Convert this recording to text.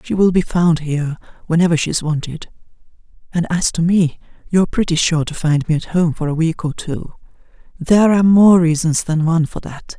She will be found here whenever she's wanted. And as to me, you're pretty sure to find me at home for a week or two. There are more reasons than one for that.